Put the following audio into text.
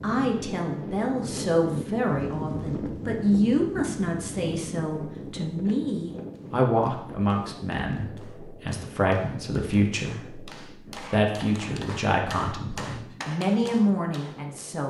I tell Belle so very often, but you must not say so to me. I walk amongst men as the fragments of the future, that future which I contemplate. Many a morning, and so